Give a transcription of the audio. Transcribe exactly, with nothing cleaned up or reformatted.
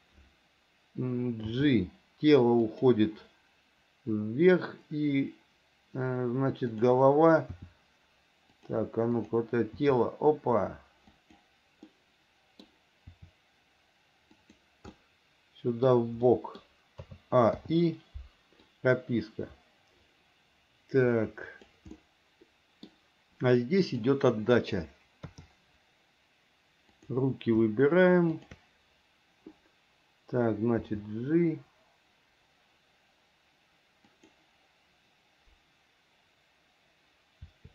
G. Тело уходит вверх и, значит, голова. Так, а ну-ка, вот это тело. Опа. Сюда в бок. А, и прописка. Так. А здесь идет отдача. Руки выбираем. Так, значит, G.